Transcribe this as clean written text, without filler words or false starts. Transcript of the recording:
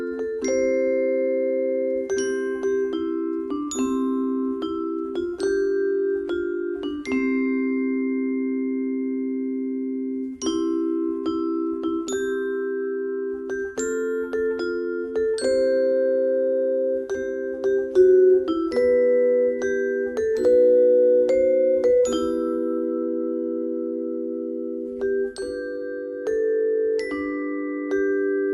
(no speech)